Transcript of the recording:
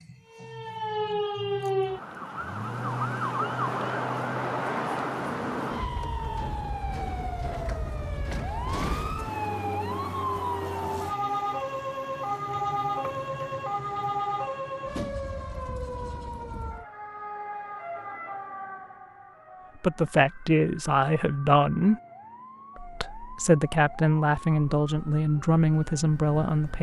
But the fact is, I have done, said the captain, laughing indulgently and drumming with his umbrella on the pavement.